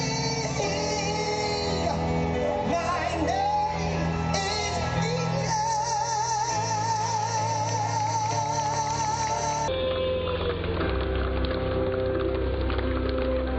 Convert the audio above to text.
(no speech)